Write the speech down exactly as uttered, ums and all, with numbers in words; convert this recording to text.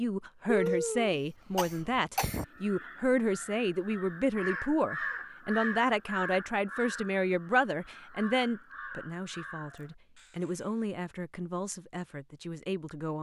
You heard her say, more than that, you heard her say that we were bitterly poor. And on that account I tried first to marry your brother, and then—" But now she faltered, and it was only after a convulsive effort that she was able to go on.